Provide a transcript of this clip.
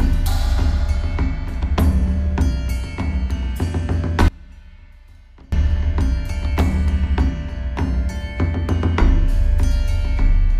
(no speech)